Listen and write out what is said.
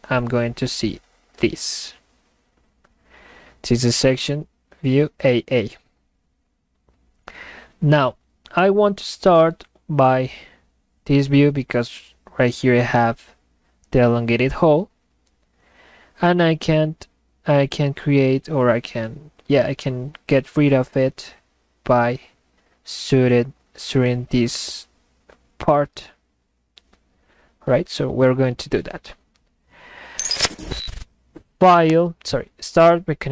I'm going to see this. This is section view AA. Now I want to start by this view because right here I have the elongated hole, and I can create, or I can get rid of it by suturing this part, right? So we're going to do that. Start mechanical